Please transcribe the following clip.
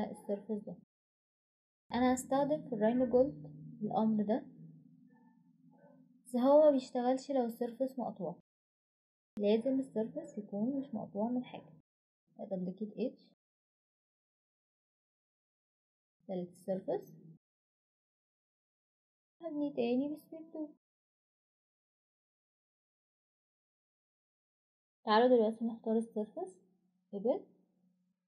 السيرفس ده. انا هستخدم في الراينو جولد الامر ده، بس هو مبيشتغلش لو السيرفس مقطوع، لازم السيرفس يكون مش مقطوع من حاجة. دبليكيت اتش تالت السيرفس، هبني تاني بسبيد 2. تعالوا دلوقتي نختار السيرفس ببل